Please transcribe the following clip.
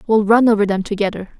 We'll run over them together.